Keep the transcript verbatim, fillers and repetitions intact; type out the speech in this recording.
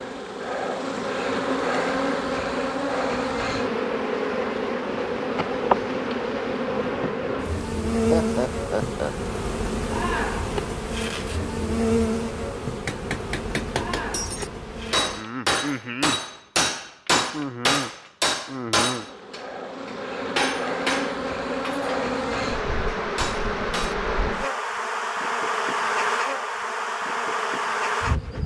(no speech)